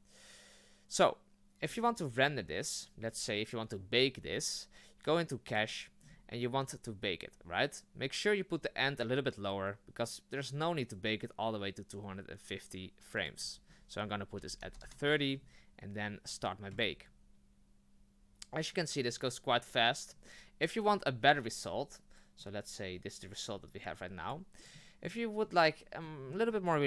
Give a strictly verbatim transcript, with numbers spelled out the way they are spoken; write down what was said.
So if you want to render this, let's say if you want to bake this, go into cache and you want to bake it, right? Make sure you put the end a little bit lower because there's no need to bake it all the way to two hundred fifty frames. So I'm gonna put this at thirty and then start my bake. As you can see, this goes quite fast. If you want a better result, so let's say this is the result that we have right now. If you would like um, a little bit more